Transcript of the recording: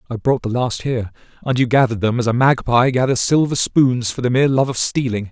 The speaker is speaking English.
I brought the last here, and you gathered them as a magpie gathers silver spoons for the mere love of stealing.